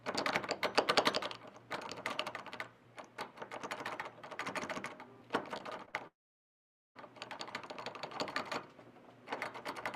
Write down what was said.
(no speech)